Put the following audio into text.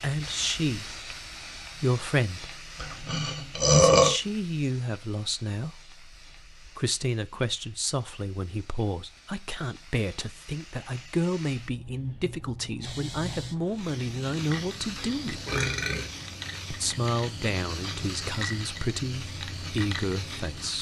And she, your friend, is it she you have lost now? Christina questioned softly when he paused. I can't bear to think that a girl may be in difficulties when I have more money than I know what to do with. It smiled down into his cousin's pretty, eager face.